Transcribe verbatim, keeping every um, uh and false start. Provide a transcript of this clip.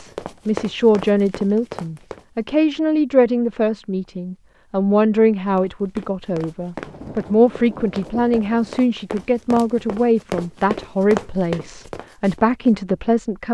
Missus Shaw journeyed to Milton, occasionally dreading the first meeting and wondering how it would be got over, but more frequently planning how soon she could get Margaret away from that horrid place and back into the pleasant